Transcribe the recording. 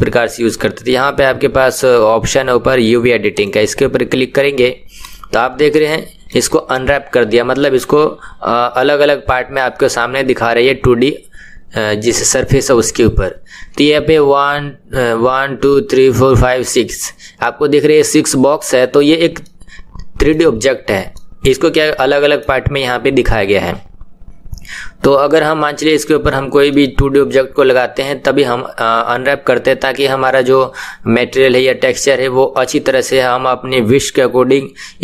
प्रकार से यूज़ करते थे। यहाँ पे आपके पास ऑप्शन है ऊपर यूवी एडिटिंग का, इसके ऊपर क्लिक करेंगे तो आप देख रहे हैं इसको अनरैप कर दिया, मतलब इसको अलग अलग पार्ट में आपके सामने दिखा रही है 2D जिस सरफेस है उसके ऊपर। तो यहाँ पे 1 2 3 4 5 6 आपको दिख रही है 6 बॉक्स है। तो ये एक 3D ऑब्जेक्ट है, इसको क्या अलग अलग पार्ट में यहाँ पे दिखाया गया है। तो अगर हम मान चलिए इसके ऊपर हम कोई भी 2D ऑब्जेक्ट को लगाते हैं तभी हम अनरैप करते हैं, ताकि हमारा जो मटेरियल है या टेक्सचर है वो अच्छी तरह से हम अपने विश के अकॉर्डिंग